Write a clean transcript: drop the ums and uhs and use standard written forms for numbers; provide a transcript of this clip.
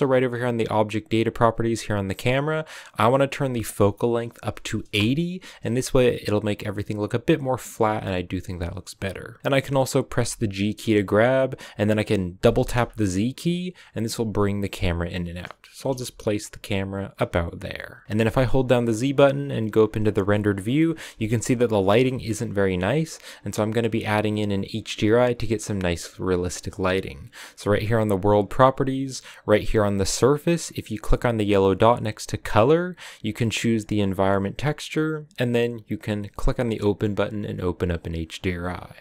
So right over here on the object data properties here on the camera, I want to turn the focal length up to 80, and this way it'll make everything look a bit more flat, and I do think that looks better. And I can also press the G key to grab, and then I can double tap the Z key, and this will bring the camera in and out. So I'll just place the camera about there. And then if I hold down the Z button and go up into the rendered view, you can see that the lighting isn't very nice, and so I'm going to be adding in an HDRI to get some nice realistic lighting. So right here on the world properties, right here on the surface, if you click on the yellow dot next to color, you can choose the environment texture, and then you can click on the open button and open up an HDRI.